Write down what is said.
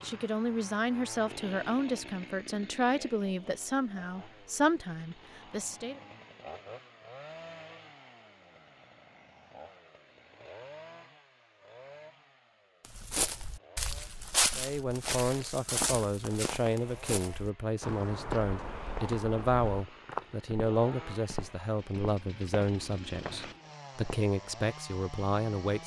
She could only resign herself to her own discomforts and try to believe that somehow, sometime, this state... Day when foreign succour follows in the train of a king to replace him on his throne, it is an avowal that he no longer possesses the help and love of his own subjects. The king expects your reply and awaits